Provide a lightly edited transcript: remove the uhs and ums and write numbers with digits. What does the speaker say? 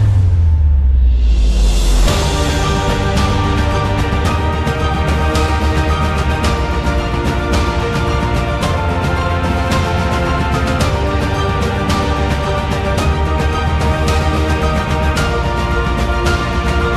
(no speech)